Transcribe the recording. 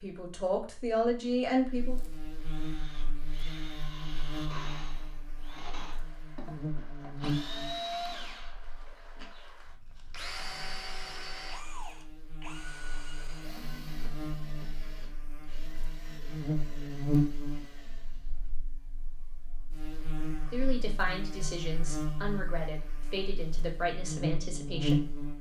People talked theology and people... Clearly defined decisions, unregretted, faded into the brightness of anticipation.